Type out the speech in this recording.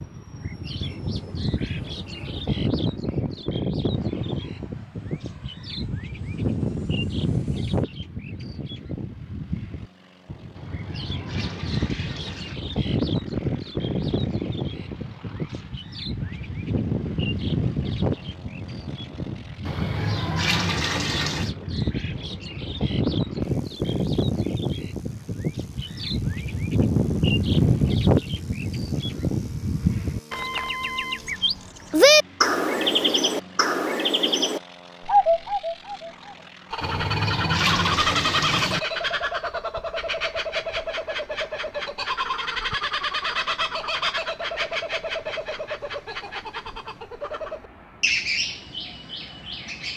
(no speech)